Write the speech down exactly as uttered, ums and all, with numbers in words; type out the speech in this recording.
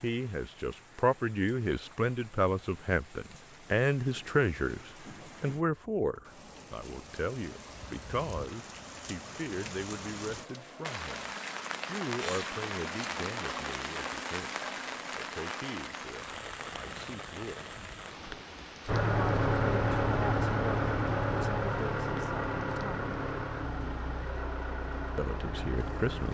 He has just proffered you his splendid palace of Hampton, and his treasures. And wherefore? I will tell you. Because he feared they would be wrested from him. You are playing a deep game with me, as you think. But take heed, for I see through it. Relatives here at Christmas.